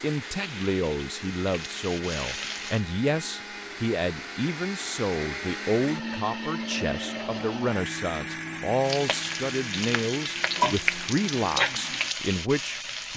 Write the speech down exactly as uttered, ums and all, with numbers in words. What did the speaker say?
intaglios he loved so well. And yes, he had even sold the old copper chest of the Renaissance, all studded nails with three locks, in which